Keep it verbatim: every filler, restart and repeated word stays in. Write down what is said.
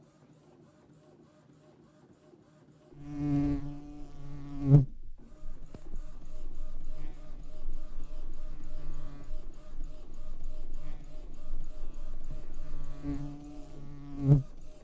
(no speech)